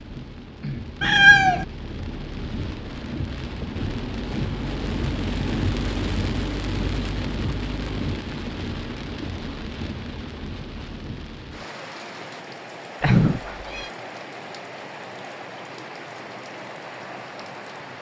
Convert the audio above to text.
(no speech)